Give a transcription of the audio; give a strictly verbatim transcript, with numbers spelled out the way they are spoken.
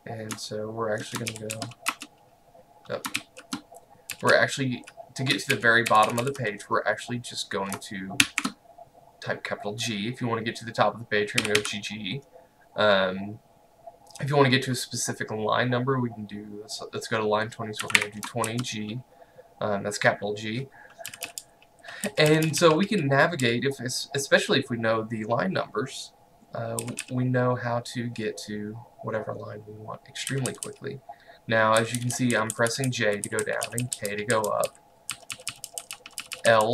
And so we're actually going to go up. We're actually, to get to the very bottom of the page, we're actually just going to type capital G. If you want to get to the top of the page, we're going to go G G. Um, if you want to get to a specific line number, we can do, let's, let's go to line twenty, so we're going to do twenty G. Um, that's capital G. And so we can navigate, if especially if we know the line numbers, uh, we know how to get to whatever line we want extremely quickly. Now, as you can see, I'm pressing J to go down and K to go up, L